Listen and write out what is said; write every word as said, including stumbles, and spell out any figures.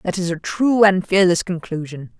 That is a true and fearless conclusion.